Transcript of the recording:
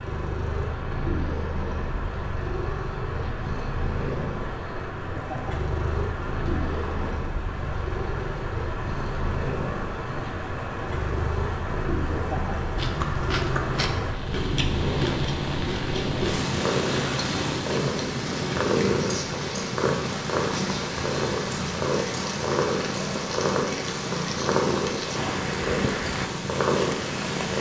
(no speech)